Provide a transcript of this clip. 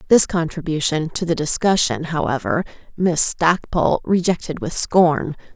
This contribution to the discussion, however, Miss Stackpole rejected with scorn,